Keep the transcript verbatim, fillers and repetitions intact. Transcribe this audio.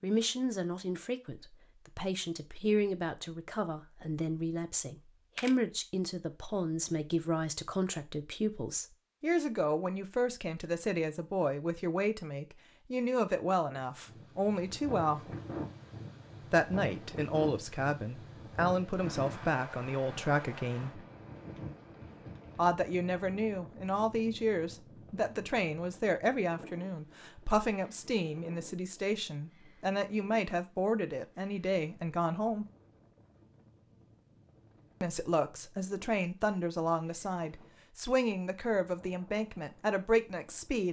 Remissions are not infrequent, the patient appearing about to recover and then relapsing. Hemorrhage into the pons may give rise to contracted pupils. Years ago, when you first came to the city as a boy with your way to make, you knew of it well enough. Only too well. That night, in Olaf's cabin, Alan put himself back on the old track again. Odd that you never knew, in all these years, that the train was there every afternoon, puffing out steam in the city station, and that you might have boarded it any day and gone home. As it looks, as the train thunders along the side, swinging the curve of the embankment at a breakneck speed